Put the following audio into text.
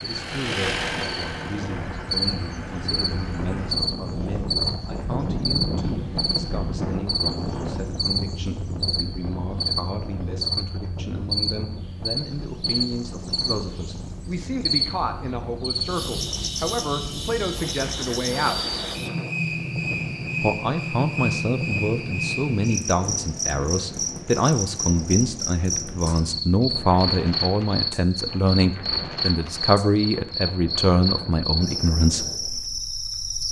I found here too scarcely any ground for self-conviction, and remarked hardly less contradiction among them than in the opinions of the philosophers. We seem to be caught in a hopeless circle. However, Plato suggested a way out. For I found myself involved in so many doubts and errors that I was convinced I had advanced no farther in all my attempts at learning than the discovery at every turn of my own ignorance.